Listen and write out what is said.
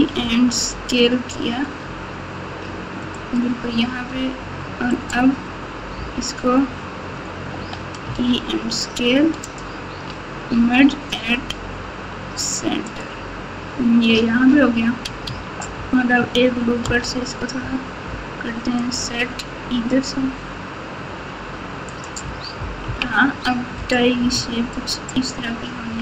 And scale किया बिल्कुल यहाँ पे, और अब इसको E and scale merge at centre, ये यहाँ पे हो गया। और अब एक लूपर से इसको थोड़ा करते हैं सेट इधर से। हाँ, अब टाई की शेप कुछ इस तरह की होनी